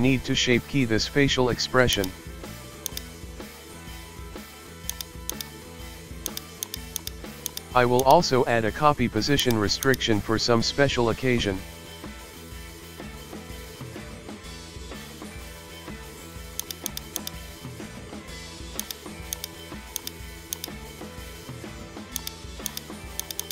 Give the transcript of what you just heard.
Need to shape key this facial expression. I will also add a copy position restriction for some special occasion.